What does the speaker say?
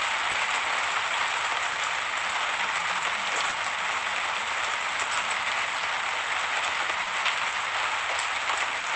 (no speech)